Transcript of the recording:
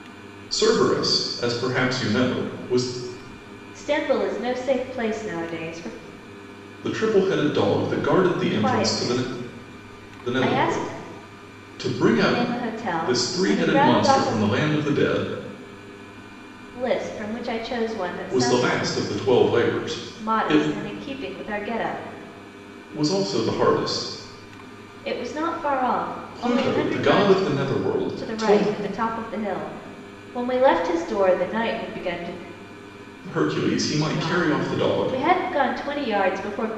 Cerberus, as perhaps you know, was... Stanville is no safe place nowadays. The triple-headed dog that guarded the entrance to the Netherworld. To bring out this three-headed monster from the land of the dead list, from which I chose one that was the last of the 12 labors. Modest and in keeping with our get-up. Was also the hardest. It was not far off. Pluto, the god of the Netherworld, to the right, at the top of the hill. When we left his door, the night had begun to... Hercules, he might carry off the dog. We hadn't gone 20 yards before